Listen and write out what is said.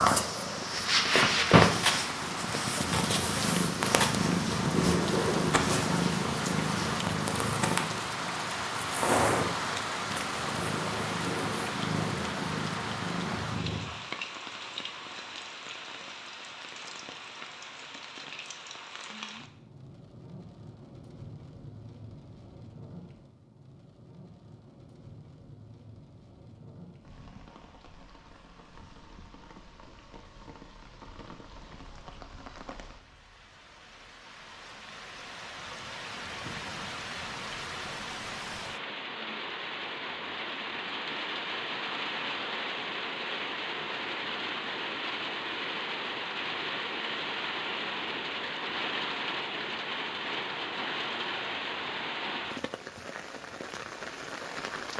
(no speech)